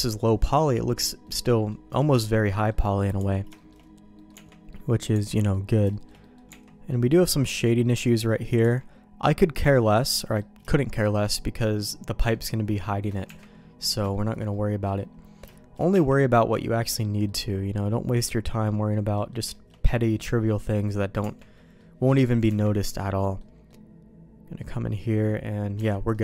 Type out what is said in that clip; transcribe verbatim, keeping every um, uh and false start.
is low poly, it looks still almost very high poly in a way, which is, you know, good. And we do have some shading issues right here. I could care less, or I couldn't care less, because the pipe's going to be hiding it, so we're not going to worry about it. Only worry about what you actually need to, you know, don't waste your time worrying about just petty, trivial things that don't, won't even be noticed at all. I'm going to come in here and yeah, we're good.